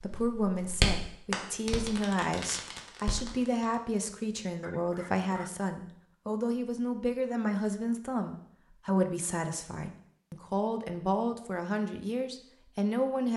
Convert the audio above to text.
The poor woman said, with tears in her eyes, "I should be the happiest creature in the world if I had a son. Although he was no bigger than my husband's thumb, I would be satisfied, and called and bawled for 100 years, and no one